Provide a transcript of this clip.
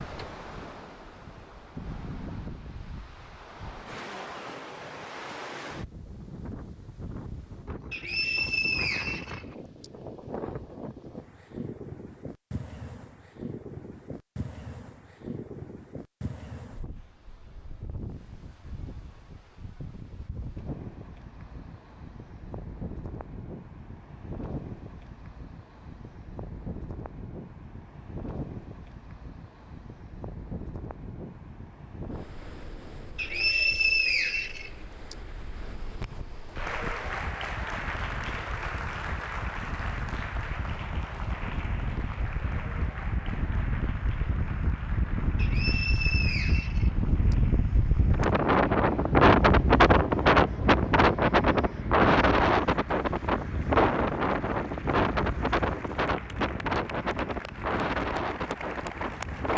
(no speech)